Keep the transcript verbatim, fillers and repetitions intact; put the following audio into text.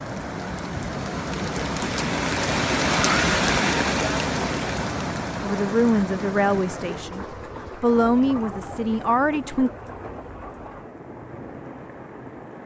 over the ruins of the railway station. Below me was the city already twinkling